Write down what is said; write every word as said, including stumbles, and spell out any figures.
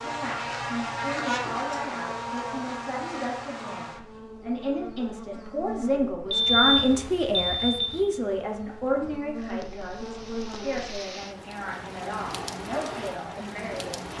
And in an instant, poor Zingle was drawn into the air as easily as an ordinary kite draws its blue scarcely of any hair on him at all, and no tail, and very